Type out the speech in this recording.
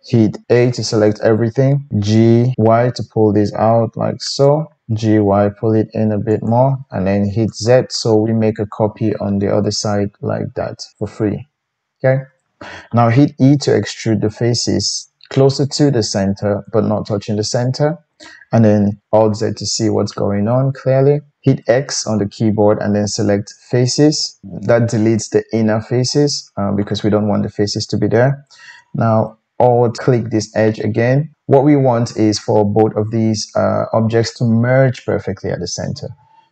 hit A to select everything, GY to pull this out like so, GY pull it in a bit more, and then hit Z so we make a copy on the other side like that for free. Okay, now hit E to extrude the faces closer to the center but not touching the center, and then Alt Z to see what's going on clearly. Hit X on the keyboard and then select faces. That deletes the inner faces because we don't want the faces to be there. Now Alt click this edge again. What we want is for both of these objects to merge perfectly at the center.